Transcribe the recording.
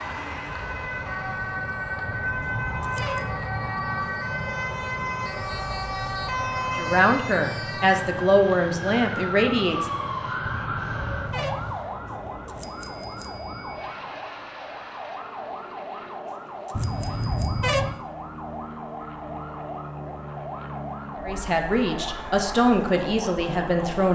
around her as the glowworm's lamp irradiates Grace had reached, a stone could easily have been thrown